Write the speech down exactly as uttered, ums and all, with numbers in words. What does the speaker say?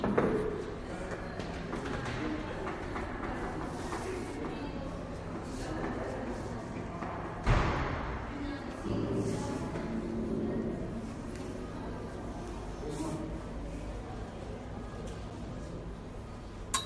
(no speech)